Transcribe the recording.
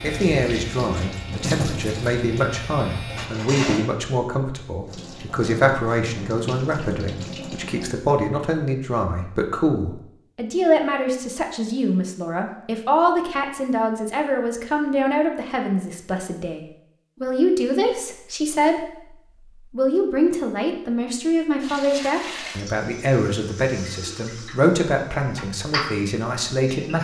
If the air is dry, the temperature may be much higher and we be much more comfortable because evaporation goes on rapidly, which keeps the body not only dry but cool. A deal that matters to such as you, Miss Laura, if all the cats and dogs as ever was come down out of the heavens this blessed day. Will you do this? She said. Will you bring to light the mystery of my father's death? About the errors of the bedding system, wrote about planting some of these in isolated matters.